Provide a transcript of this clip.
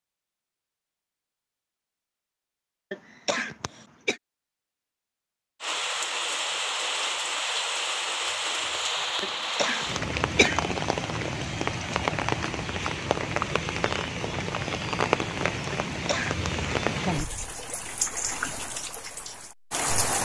(no speech)